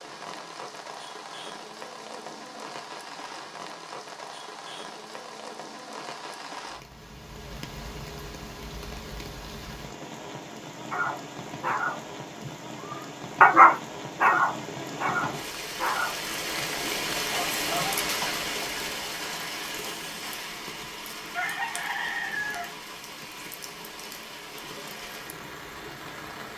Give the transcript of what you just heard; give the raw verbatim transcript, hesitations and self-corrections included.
(no speech)